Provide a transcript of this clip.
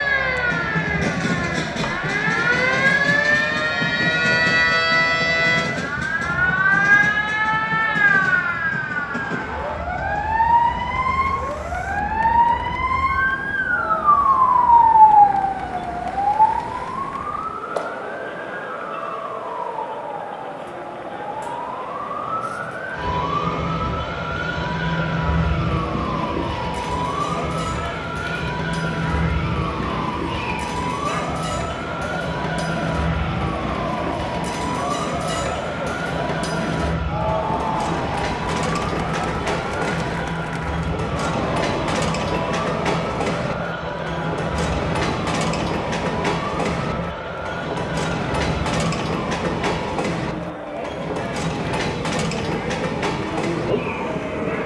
(no speech)